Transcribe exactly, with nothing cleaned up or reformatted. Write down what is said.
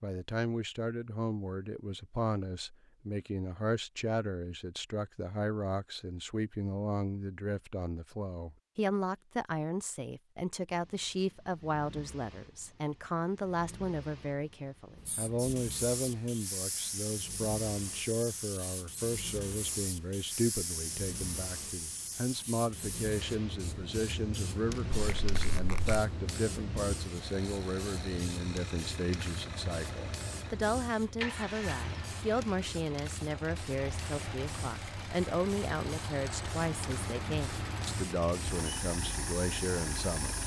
By the time we started homeward, it was upon us, making a harsh chatter as it struck the high rocks and sweeping along the drift on the floe. He unlocked the iron safe and took out the sheaf of Wilder's letters and conned the last one over very carefully. I've only seven hymn books, those brought on shore for our first service being very stupidly taken back to. Hence modifications and positions of river courses and the fact of different parts of a single river being in different stages of cycle. The Dullhamptons have arrived. The old Marchioness never appears till three o'clock, and only out in the carriage twice since they came. It's the dogs when it comes to Glacier and summer.